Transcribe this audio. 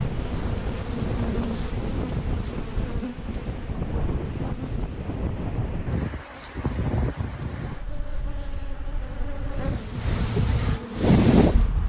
(no speech)